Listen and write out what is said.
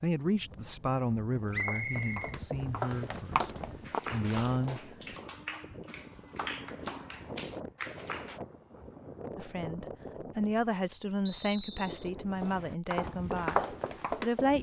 They had reached the spot on the river where he had seen her first, and beyond, a friend, and the other had stood in the same capacity to my mother in days gone by. But of late